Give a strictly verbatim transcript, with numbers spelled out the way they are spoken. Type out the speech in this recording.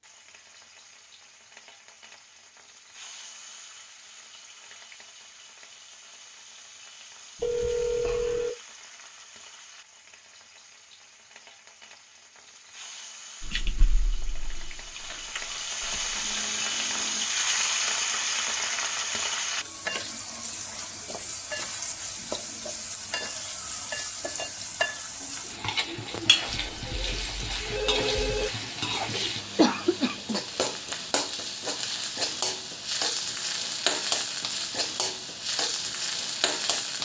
(no speech)